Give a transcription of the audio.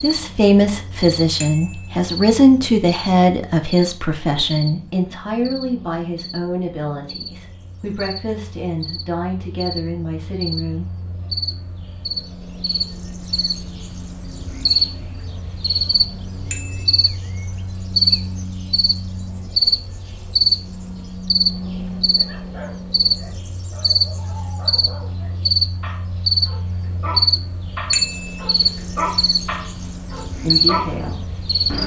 This famous physician has risen to the head of his profession entirely by his own abilities. We breakfast and dine together in my sitting room. In detail.